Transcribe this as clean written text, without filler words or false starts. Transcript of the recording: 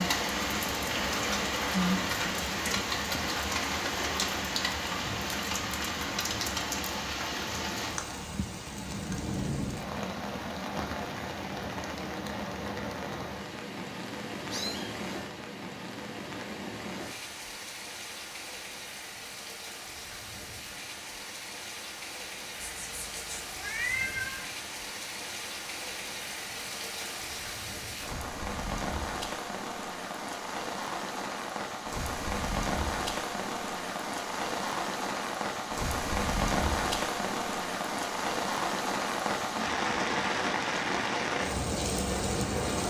(no speech)